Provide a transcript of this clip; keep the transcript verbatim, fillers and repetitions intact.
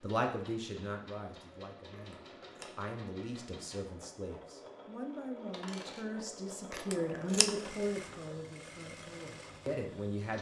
The like of thee should not rise to the like of me. I am the least of servant slaves. One by one, the tourists disappeared under the portico of the front door. Get it when you had